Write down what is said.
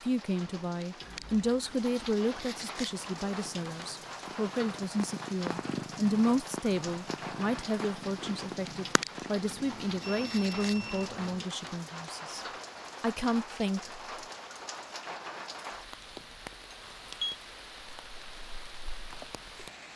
Few came to buy, and those who did were looked at suspiciously by the sellers, for credit was insecure, and the most stable might have their fortunes affected by the sweep in the great neighboring port among the shipping houses. I can't think.